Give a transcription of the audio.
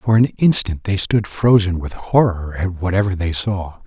For an instant they stood frozen with horror at whatever they saw.